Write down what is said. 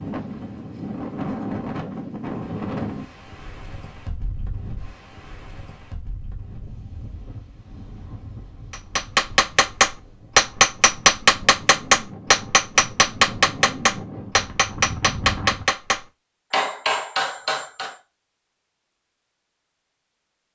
(no speech)